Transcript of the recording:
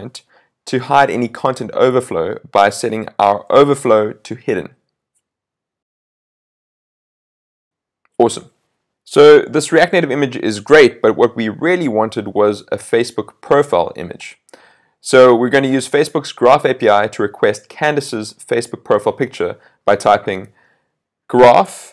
to hide any content overflow by setting our overflow to hidden. Awesome. So this React Native image is great, but what we really wanted was a Facebook profile image. So we're going to use Facebook's Graph API to request Candace's Facebook profile picture by typing graph